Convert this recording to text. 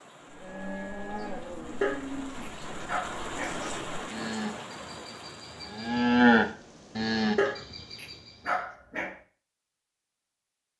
(no speech)